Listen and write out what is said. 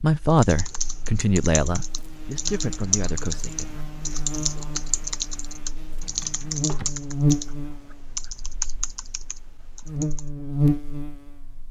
My father, continued Layla, is different from the other Kosekin.